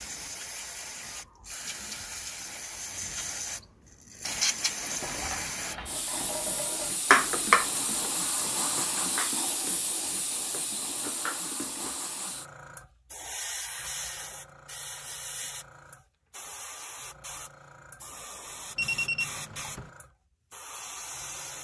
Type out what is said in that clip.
(no speech)